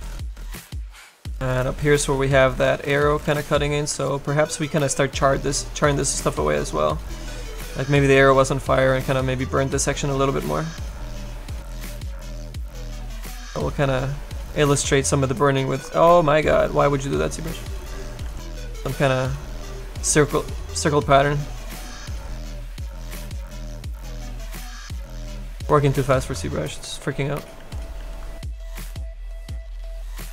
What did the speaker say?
And up here's where we have that arrow kind of cutting in, so perhaps we kind of start charring this stuff away as well. Like maybe the arrow was on fire and kind of maybe burned this section a little bit more. So we'll kind of illustrate some of the burning with, oh my god, why would you do that, ZBrush? Some kind of circle pattern. Working too fast for ZBrush, it's freaking out.